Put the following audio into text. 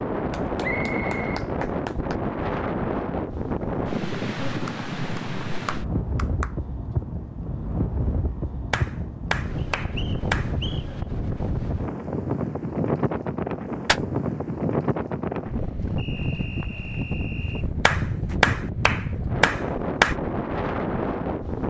(no speech)